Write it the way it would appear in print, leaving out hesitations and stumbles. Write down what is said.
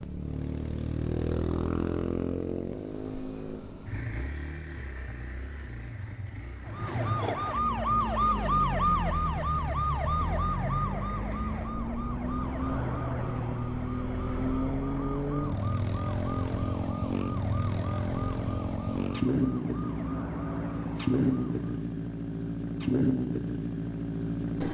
(no speech)